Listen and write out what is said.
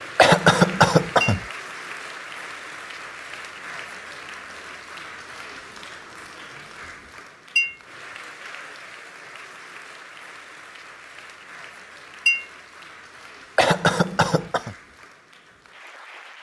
(no speech)